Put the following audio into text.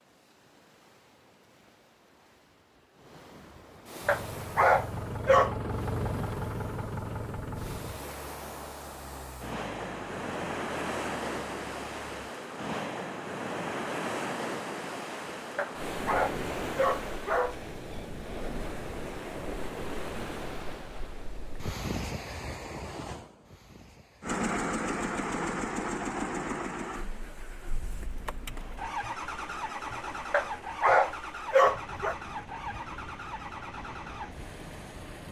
(no speech)